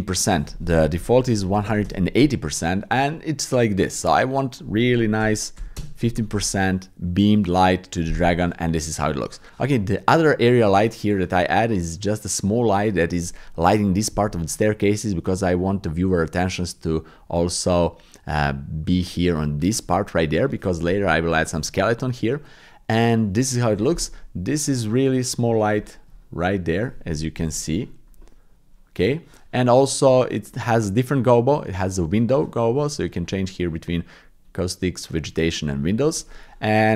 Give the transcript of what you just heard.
The default is 180%, and it's like this. So I want really nice 15% beamed light to the dragon, and this is how it looks. Okay, the other area light here that I add is just a small light that is lighting this part of the staircases, because I want the viewer attentions to also be here on this part right there, because later I will add some skeleton here. And this is how it looks. This is really small light right there, as you can see. Okay, and also it has different gobo. It has a window gobo, so you can change here between acoustics, vegetation, and windows. And